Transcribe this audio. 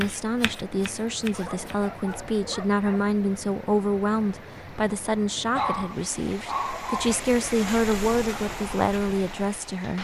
astonished at the assertions of this eloquent speech had not her mind been so overwhelmed by the sudden shock it had received that she scarcely heard a word of what was laterally addressed to her.